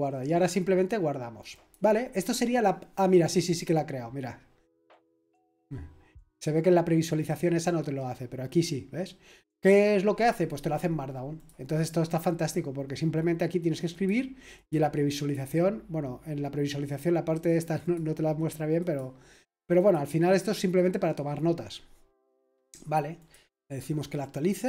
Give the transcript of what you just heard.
Guarda. Y ahora simplemente guardamos. Vale, esto sería la... Ah, mira, sí que la ha creado, mira. Se ve que en la previsualización esa no te lo hace, pero aquí sí, ¿ves? ¿Qué es lo que hace? Pues te lo hace en Markdown. Entonces esto está fantástico porque simplemente aquí tienes que escribir y en la previsualización, bueno, en la previsualización la parte de esta no te la muestra bien, pero bueno, al final esto es simplemente para tomar notas. Vale, le decimos que la actualice.